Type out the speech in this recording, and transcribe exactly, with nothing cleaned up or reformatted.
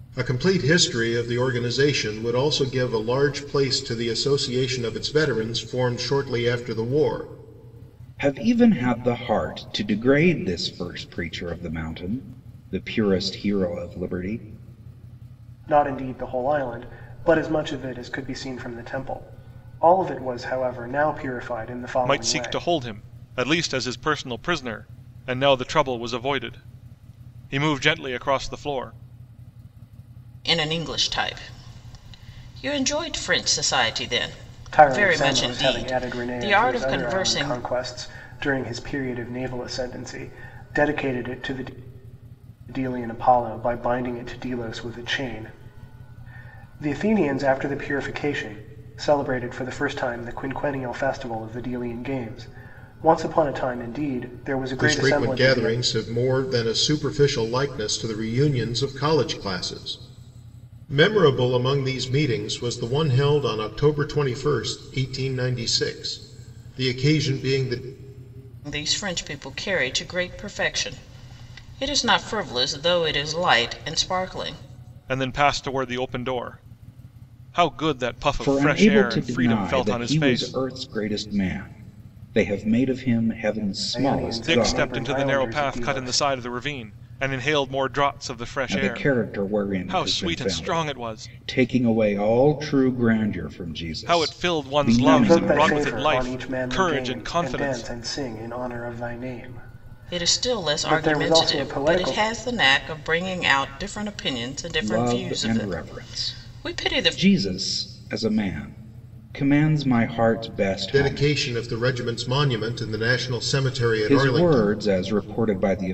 A complete history of the organization would also give a large place to the association of its veterans formed shortly after the war. Have even had the heart to degrade this first preacher of the mountain, the purest hero of liberty. Not indeed the whole island, but as much of it as could be seen from the temple. All of it was, however, now purified in the following way. Might seek way. to hold him, at least as his personal prisoner, and now the trouble was avoided. He moved gently across the floor. In an English type. You enjoyed French society then? Tyrone Very much indeed. Having added Rene the art of conversing conquests during his period of naval ascendancy, dedicated it to the Delian Apollo by binding it to Delos with a chain. The Athenians, after the purification, celebrated for the first time the quinquennial festival of the Delian Games. Once upon a time, indeed, there was a great assemblage. These frequent gatherings have more than a superficial likeness to the reunions of college classes. Memorable among these meetings was the one held on October twenty-first, eighteen ninety-six, the occasion being the these French people carry to great perfection. It is not frivolous, though it is light and sparkling. And then passed toward the open door. How good that puff of For fresh air and freedom felt on his face. For unable to deny that he was Earth's greatest man, they have made of him heaven's smallest Dick God. stepped into the narrow path cut in the side of the ravine, and inhaled more draughts of the fresh now air. The character wherein How sweet and strong it was, taking away all true grandeur from Jesus. How it filled one's lungs and brought with it life, courage and confidence. And dance and sing in honor of thy name. It is still less but argumentative, but it has the knack of bringing out different opinions and different Love views of and it. reverence. We pity the Jesus as a man commands my heart's best dedication homage. of the regiment's monument in the National Cemetery at His Arlington. His words, as reported by the